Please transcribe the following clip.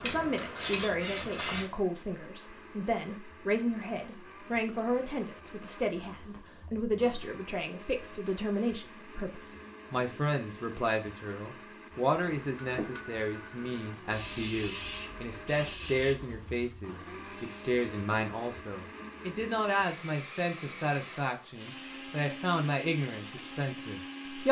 For some minutes she buried her face in her cold fingers, and then, raising her head, rang for her attendants with a steady hand, and with a gesture betraying a fixed determination of purpose. "My friends," replied the turtle, "water is as necessary to me as to you, and if death stares in your faces, it stares in mine also. It did not add to my sense of satisfaction that I found my ignorance expensive."